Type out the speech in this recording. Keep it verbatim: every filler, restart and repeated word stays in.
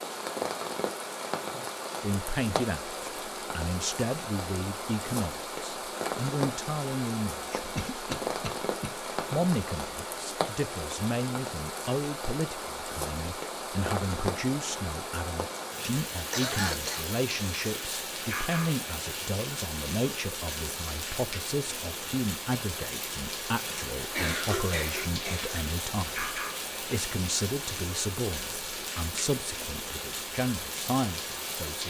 being painted out, and instead we read economics under entirely new management. Modern economics differs mainly from old political economy in having produced no adaptation of economic relationships, depending as it does on the nature of the hypothesis of human aggregation actual in operation at any time, is considered to be subordinate, and subsequent to this general science